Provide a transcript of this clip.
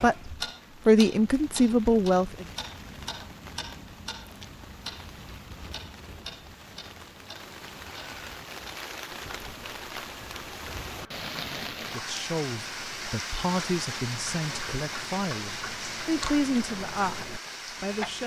but for the inconceivable wealth and it shows that parties have been sent to collect firewood. Very pleasing to the eye. By the show